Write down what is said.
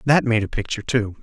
That made a picture too.